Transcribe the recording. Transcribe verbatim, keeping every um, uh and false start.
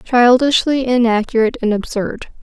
childishly inaccurate and absurd.